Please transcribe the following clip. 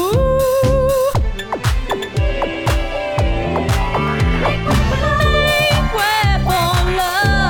(no speech)